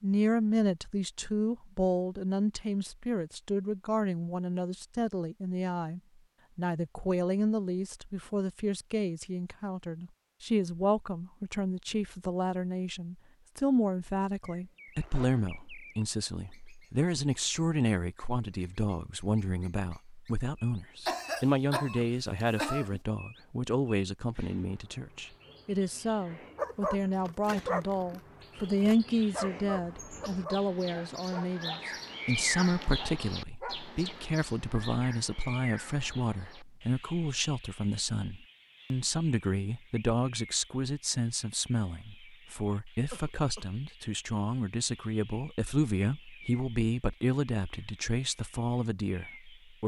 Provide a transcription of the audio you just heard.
Near a minute these two bold and untamed spirits stood regarding one another steadily in the eye, neither quailing in the least before the fierce gaze he encountered. "She is welcome," returned the chief of the latter nation, still more emphatically. "At Palermo, in Sicily, there is an extraordinary quantity of dogs wandering about, without owners. In my younger days I had a favorite dog, which always accompanied me to church." "It is so, but they are now bright and dull, for the Yankees are dead, and the Delawares are our neighbors." "In summer particularly, be careful to provide a supply of fresh water and a cool shelter from the sun. In some degree, the dog's exquisite sense of smelling, for if accustomed to strong or disagreeable effluvia, he will be but ill adapted to trace the fall of a deer,